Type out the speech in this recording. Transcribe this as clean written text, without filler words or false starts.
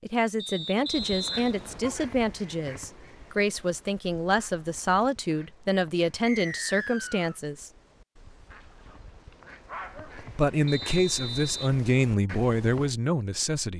It has its advantages and its disadvantages. Grace was thinking less of the solitude than of the attendant circumstances. But in the case of this ungainly boy, there was no necessity